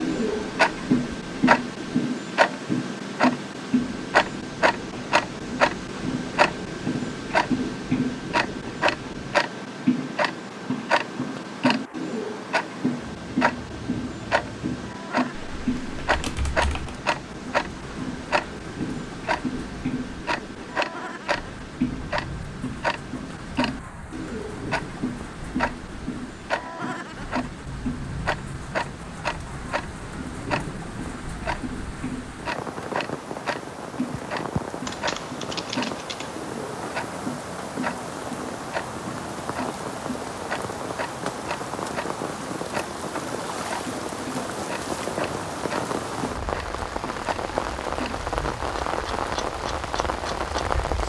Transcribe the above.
(no speech)